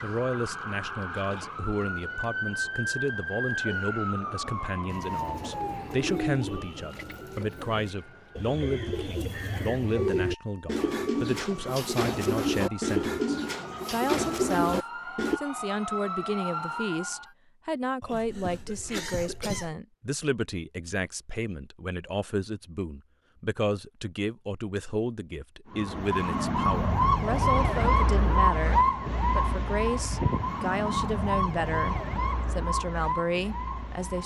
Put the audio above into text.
The Royalist National Guards who were in the apartments considered the volunteer noblemen as companions in arms. They shook hands with each other amid cries of "Long live the King, long live the National Guard." But the troops outside did not share these sentiments. Giles himself, since the untoward beginning of the feast, had not quite liked to see Grace present. This liberty exacts payment when it offers its boon, because to give or to withhold the gift is within its power. For us old folk it didn't matter, but for Grace, Giles should have known better, said Mr. Melbury, as they